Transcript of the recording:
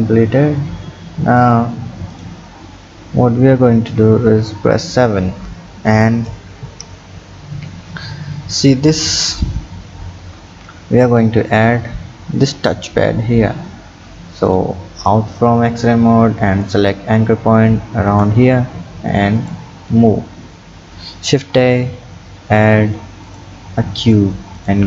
completed. Now what we are going to do is press 7 and see this. We are going to add this touchpad here. So out from X-ray mode and select anchor point around here and move. Shift A, add a cube and